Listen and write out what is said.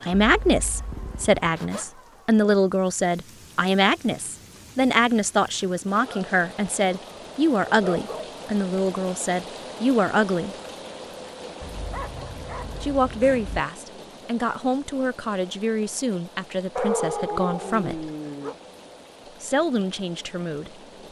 "I am Agnes," said Agnes. And the little girl said, "I am Agnes." Then Agnes thought she was mocking her and said, "You are ugly." And the little girl said, "You are ugly." She walked very fast and got home to her cottage very soon after the princess had gone from it. Seldom changed her mood.